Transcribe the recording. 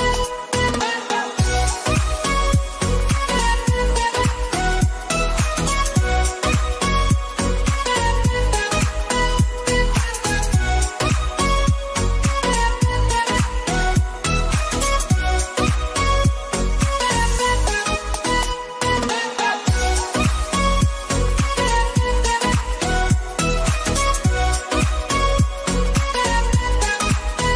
(no speech)